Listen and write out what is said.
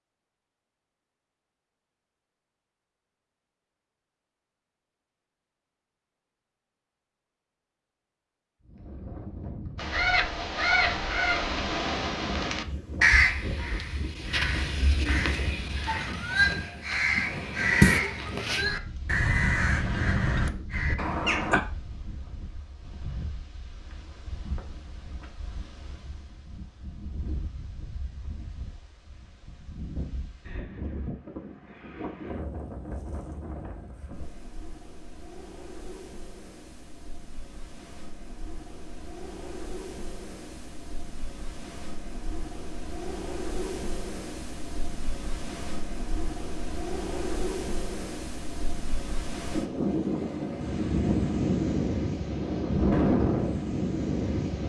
(no speech)